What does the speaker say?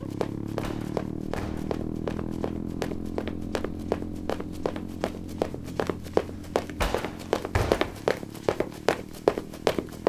(no speech)